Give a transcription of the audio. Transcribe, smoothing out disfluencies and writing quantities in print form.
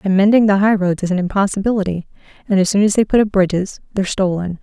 and mending the high roads is an impossibility, and as soon as they put up bridges, they're stolen.